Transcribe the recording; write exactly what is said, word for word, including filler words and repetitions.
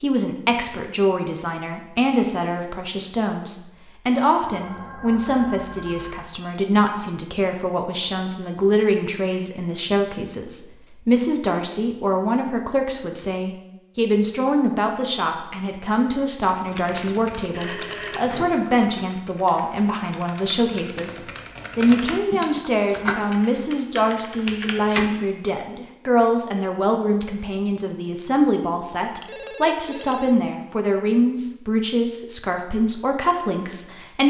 He was an expert jewelry designer and a setter of precious stones, and often, when some fastidious customer did not seem to care for what was shown from the glittering trays in the showcases, Missus Darcy or one of her clerks would say he had been strolling about the shop and had come to a stop near Darcy's work table, a sort of bench against the wall and behind one of the showcases. "Then you came downstairs and found Missus Darcy lying here dead." Girls and their well-groomed companions of the Assembly Ball set liked to stop in there for their rings, brooches, scarf pins, or cuff links, and